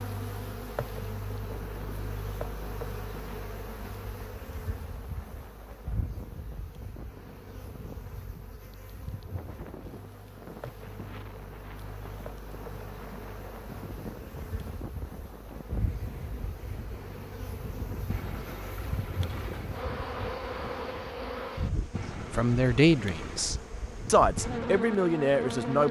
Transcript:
From their daydreams. Besides, every millionaire is as noble